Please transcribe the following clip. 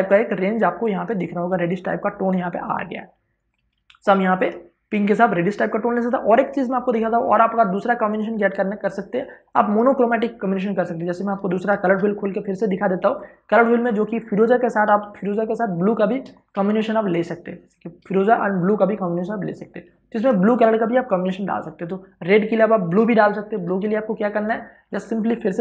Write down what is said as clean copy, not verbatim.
का एक रेंज आपको यहाँ पे दिख रहा होगा, रेडिश टाइप का टोन यहाँ पे आ गया है। हम यहाँ पे पिंक के साथ रेडिश टाइप का टोन ले सकते हैं। और एक चीज मैं आपको दिखाता हूँ, और आपका दूसरा कॉम्बिनेशन गेट करने कर सकते हैं, आप मोनोक्रोमेटिक कॉम्बिनेशन कर सकते हैं। जैसे मैं आपको दूसरा कलर व्हील खोल के फिर से दिखा देता हूँ। कलर व्हील में जो कि फिरोजा के साथ आप फिरोजा के साथ ब्लू का भी कॉम्बिनेशन आप ले सकते हैं, फिरोजा एंड ब्लू का भी कॉम्बिनेशन आप ले सकते हैं, जिसमें ब्लू कलर का भी आप कॉम्बिनेशन डाल सकते हैं। तो रेड के लिए आप ब्लू भी डाल सकते हैं। ब्लू के लिए आपको क्या करना है, जस्ट सिंपली फिर से